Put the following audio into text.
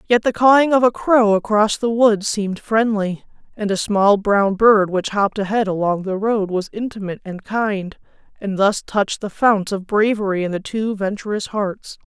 Yet the cawing of a crow across the woods seemed friendly, and a small brown bird which hopped ahead along the road was intimate and kind, and thus touched the fount of bravery in the two venturous hearts.